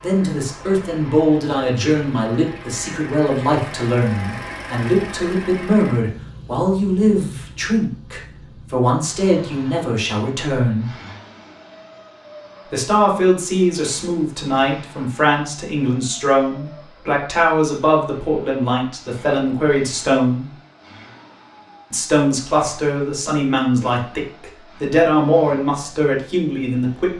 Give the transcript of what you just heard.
Then to this earthen bowl did I adjourn my lip the secret well of life to learn, and lip to lip it murmured, while you live, drink, for once dead you never shall return. The star-filled seas are smooth tonight, from France to England strown, black towers above the Portland light, the felon quarried stone. Stones cluster, the sunny mounds lie thick, the dead are more in muster at Hughley than the quick